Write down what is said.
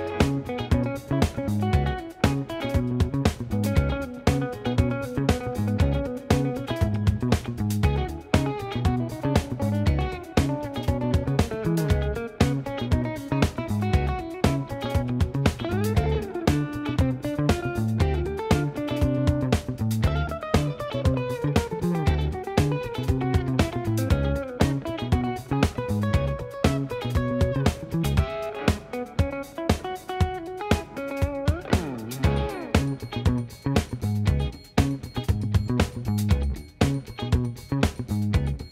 (no speech)